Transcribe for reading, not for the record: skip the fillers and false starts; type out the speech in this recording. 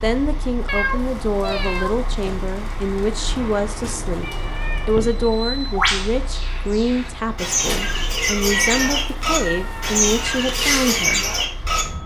Then the king opened the door of a little chamber in which she was to sleep. It was adorned with rich green tapestry, and resembled the cave in which she had found her.